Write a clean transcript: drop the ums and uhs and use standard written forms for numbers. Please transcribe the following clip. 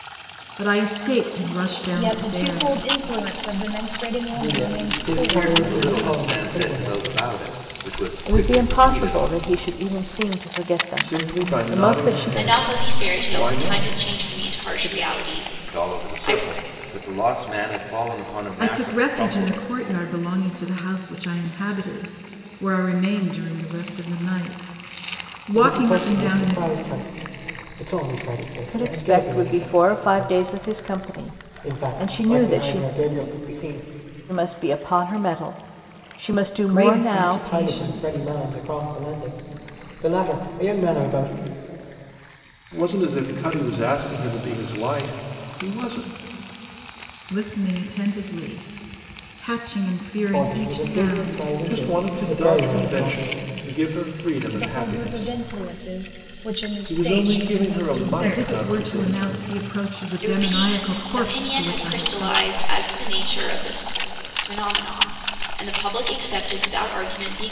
But I escaped and rushed downstairs. Yet the twofold influence of the menstruating woman remains clear. It would be impossible that he should even seem to forget them. The most that she could. And also these fairy tales, time has changed me into harsh realities. All over the circle, that the lost man had fallen upon a massive. I took refuge in a courtyard belonging to the house which I inhabited, where I remained during the rest of the night. Walking up and down in it's only Friday. Could expect it would be 4 or 5 days of his company. In fact, and she knew that she must be upon her mettle. She must do more now. Freddie Mans across the landing. The latter, a young man about. It wasn't as if Cuddy was asking her to be his wife. He wasn't. Listening attentively, catching and fearing each sound. He just wanted to dodge convention and give her freedom and happiness. Which in the state she seems to as if it were to announce the approach of the demoniacal corpse to which I crystallized as to the nature of this phenomenon, and the public accepted without argument the